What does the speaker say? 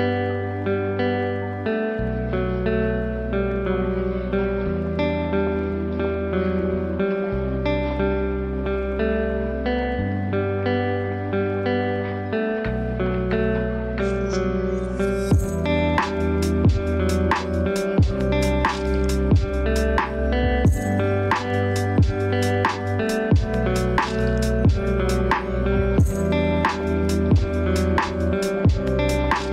(no speech)